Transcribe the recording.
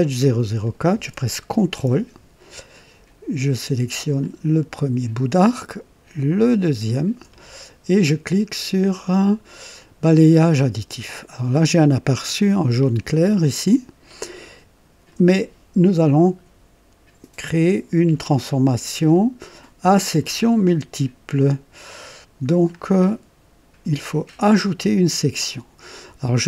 004, je presse CTRL, je sélectionne le premier bout d'arc, le deuxième, et je clique sur balayage additif. Alors là, j'ai un aperçu en jaune clair ici, mais nous allons créer une transformation à section multiple. Donc, il faut ajouter une section. Alors,